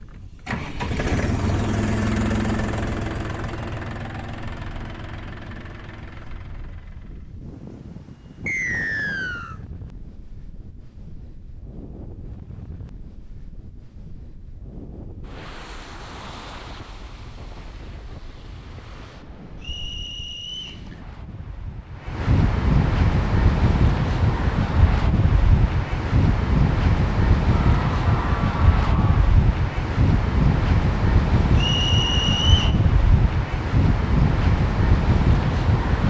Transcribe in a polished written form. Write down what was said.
(no speech)